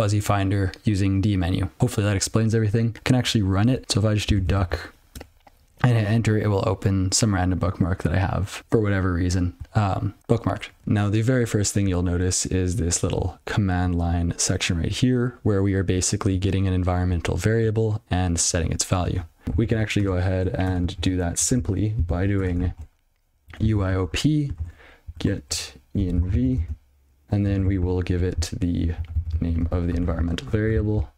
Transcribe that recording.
fuzzy finder using dmenu. Hopefully that explains everything. I can actually run it. So if I just do duck and hit enter, it will open some random bookmark that I have for whatever reason bookmarked. Now, the very first thing you'll notice is this little command line section right here, where we are basically getting an environmental variable and setting its value. We can actually go ahead and do that simply by doing UIOP get env, and then we will give it the name of the environmental variable.